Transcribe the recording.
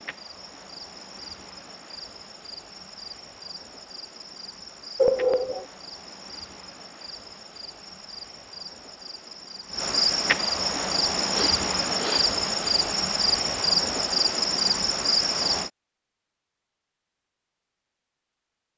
(no speech)